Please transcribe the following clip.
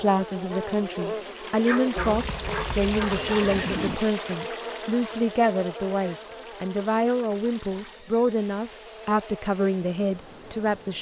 classes of the country. A linen frock, extending the full length of the person, loosely gathered at the waist, and a veil or wimple broad enough, after covering the head, to wrap the